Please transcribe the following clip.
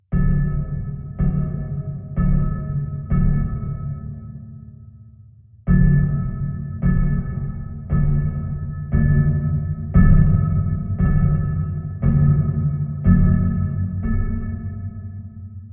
(no speech)